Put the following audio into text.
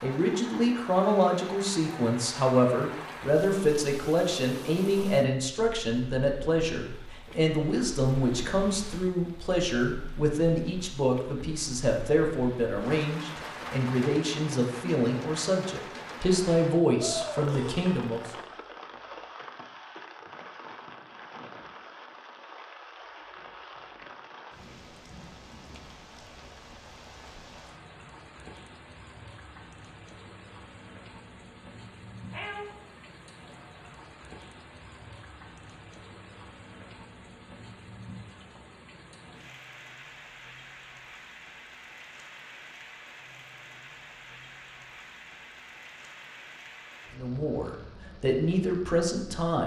A rigidly chronological sequence, however, rather fits a collection aiming at instruction than at pleasure, and the wisdom which comes through pleasure within each book, the pieces have therefore been arranged in gradations of feeling or subject. 'Tis thy voice from the kingdom of no more, that neither present time